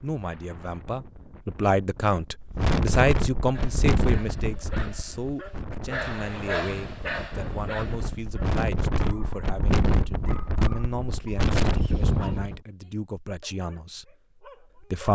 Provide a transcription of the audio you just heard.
"No, my dear Vampa," replied the count. "Besides, you compensate for your mistakes in so gentlemanly a way that one almost feels obliged to you for having invited the enormously anxious to finish my night at the Duke of Bracciano's."